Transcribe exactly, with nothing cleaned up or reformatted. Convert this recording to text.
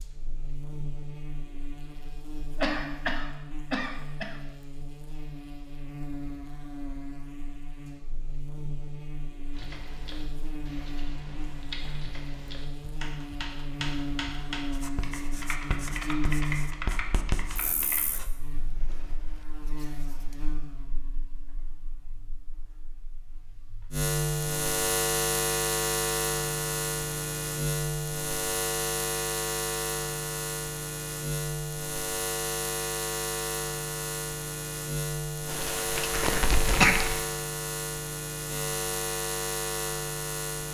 (no speech)